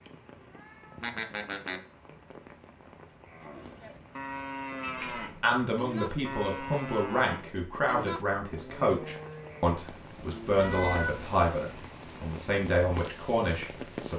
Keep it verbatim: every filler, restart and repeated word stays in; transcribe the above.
And among the people of humbler rank who crowded round his coach, was burned alive at Tyburn, on the same day on which Cornish